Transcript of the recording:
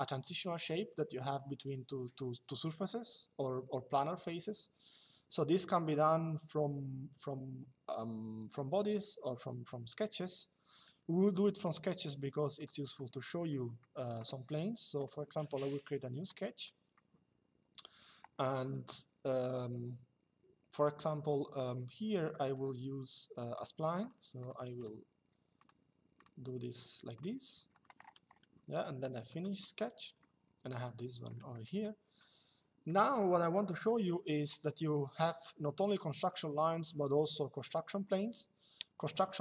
a transitional shape that you have between two surfaces or planar faces. So this can be done from bodies or from sketches. We will do it from sketches because it's useful to show you some planes. So for example, I will create a new sketch. And for example, here I will use a spline. So I will do this like this. Yeah, and then I finish sketch, and I have this one over here. Now what I want to show you is that you have not only construction lines, but also construction planes. Construction